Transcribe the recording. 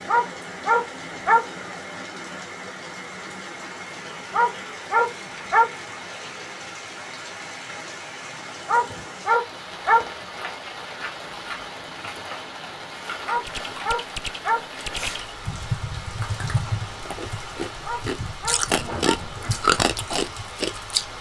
(no speech)